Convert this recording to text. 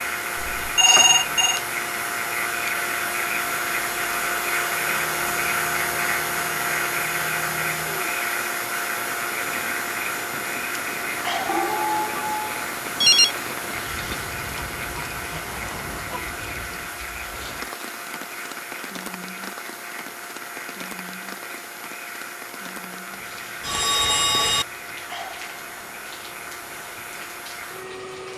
(no speech)